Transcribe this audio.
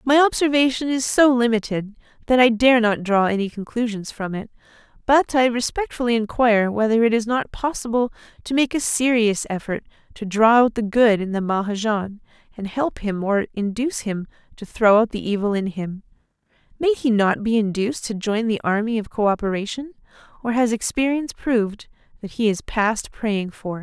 My observation is so limited that I dare not draw any conclusions from it, but I respectfully inquire whether it is not possible to make a serious effort to draw out the good in the Mahajan, and help him or induce him to throw out the evil in him. May he not be induced to join the army of cooperation, or has experience proved that he is past praying for?